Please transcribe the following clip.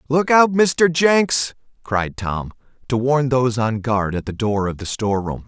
"Look out, Mr. Jenks!" cried Tom, to warn those on guard at the door of the storeroom.